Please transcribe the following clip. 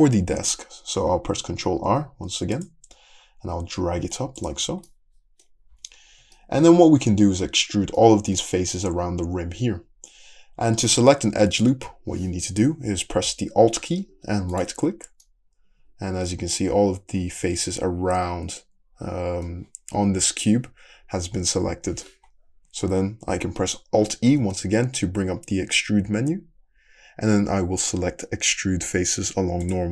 for the desk. So I'll press Ctrl R once again, and I'll drag it up like so. And then what we can do is extrude all of these faces around the rim here. And to select an edge loop, what you need to do is press the Alt key and right click. And as you can see, all of the faces around on this cube has been selected. So then I can press Alt E once again to bring up the extrude menu. And then I will select extrude faces along normal.